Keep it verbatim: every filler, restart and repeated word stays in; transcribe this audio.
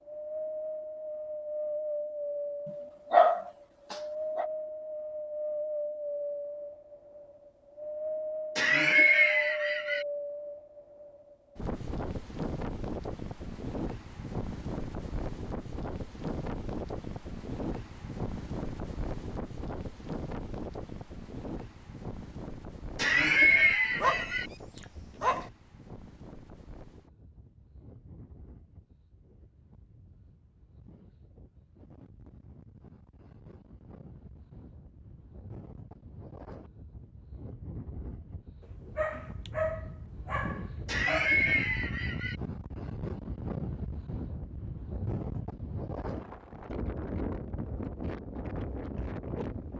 (no speech)